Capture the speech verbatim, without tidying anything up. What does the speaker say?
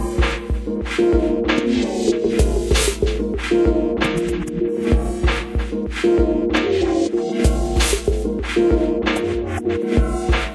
(no speech)